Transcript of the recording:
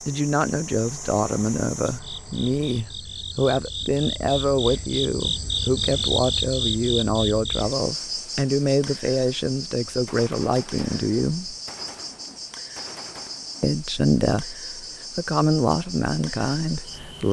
Did you not know Jove's daughter Minerva, me, who have been ever with you, who kept watch over you in all your troubles, and who made the Phaeacians take so great a liking to you? Age and death, the common lot of mankind,